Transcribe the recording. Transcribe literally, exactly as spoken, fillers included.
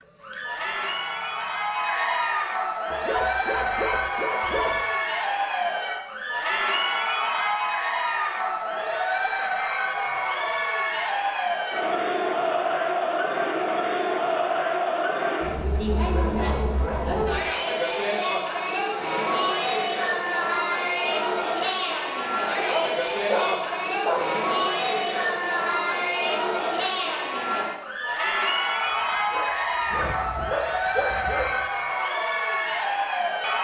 (no speech)